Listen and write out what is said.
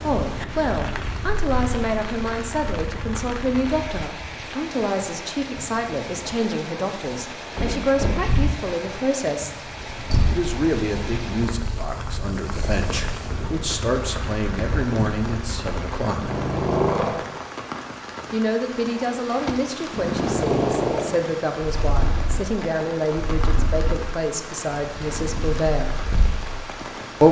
Oh, well, Aunt Eliza made up her mind suddenly to consult her new doctor. Aunt Eliza's chief excitement is changing her doctors, and she grows quite youthful in the process. It is really a big music box under the bench, which starts playing every morning at 7 o'clock. You know that Biddy does a lot of mischief when she sings, said the governor's wife, sitting down in Lady Bridget's vacant place beside Mrs. Gilbert.